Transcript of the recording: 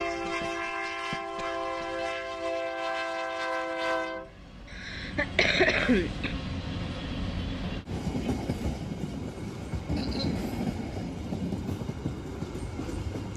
(no speech)